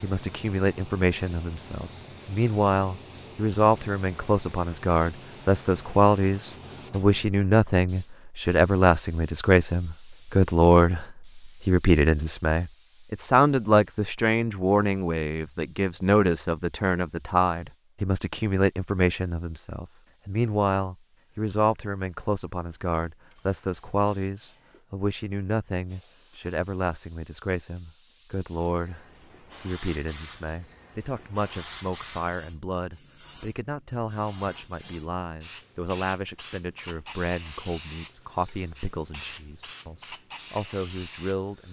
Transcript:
He must accumulate information of himself. Meanwhile, he resolved to remain close upon his guard, lest those qualities of which he knew nothing should everlastingly disgrace him. Good Lord, he repeated in dismay. It sounded like the strange warning wave that gives notice of the turn of the tide. He must accumulate information of himself. And meanwhile, he resolved to remain close upon his guard, lest those qualities of which he knew nothing should everlastingly disgrace him. Good Lord, he repeated in dismay. They talked much of smoke, fire, and blood, but he could not tell how much might be lies. There was a lavish expenditure of bread and cold meats, coffee and pickles and cheese. Also, he was drilled and